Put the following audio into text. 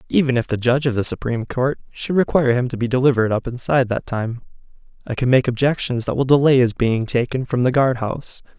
even if the judge of the Supreme Court should require him to be delivered up inside that time. I can make objections that will delay his being taken from the guardhouse,